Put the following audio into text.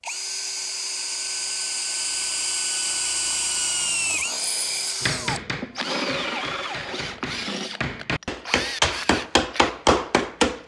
(no speech)